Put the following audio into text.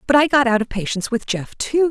But I got out of patience with Jeff, too.